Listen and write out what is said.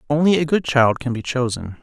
Only a good child can be chosen.